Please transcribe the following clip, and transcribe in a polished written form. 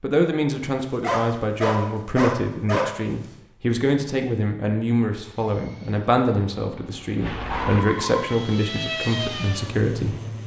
But though the means of transport devised by John were primitive in the extreme, he was going to take with him a numerous following and abandon himself to the stream under exceptional conditions of comfort and security.